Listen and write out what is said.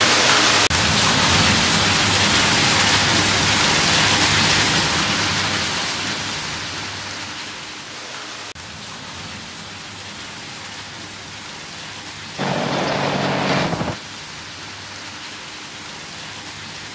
(no speech)